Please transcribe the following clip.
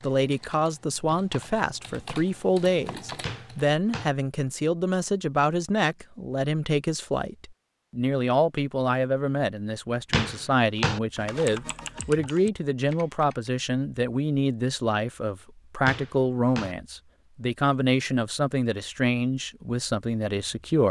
The lady caused the swan to fast for 3 full days. Then, having concealed the message about his neck, let him take his flight. Nearly all people I have ever met in this Western society in which I live would agree to the general proposition that we need this life of practical romance, the combination of something that is strange with something that is secure.